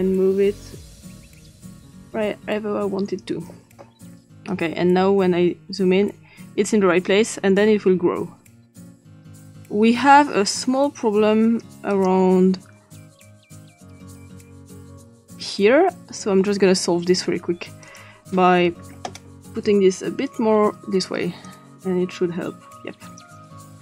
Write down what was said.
and move it wherever I want it to. Okay, and now when I zoom in, it's in the right place, and then it will grow. We have a small problem around here, so I'm just gonna solve this really quick by putting this a bit more this way, and it should help. Yep.